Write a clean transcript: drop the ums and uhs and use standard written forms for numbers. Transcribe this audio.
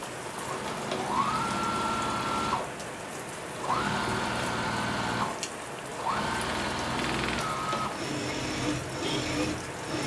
(no speech)